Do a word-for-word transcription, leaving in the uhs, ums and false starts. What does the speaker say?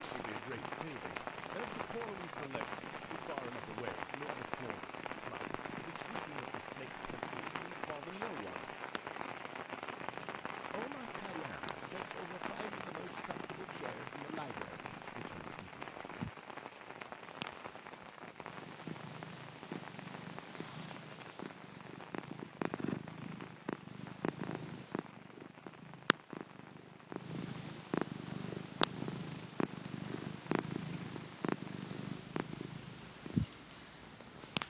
It'll be a great sailing, and if the corner we select be far enough away to make the Florence cut, the sweeping of the Snake Country will bother no one. Omar Khayyam specs over five of the most comfortable chairs in the library, returned Confucius.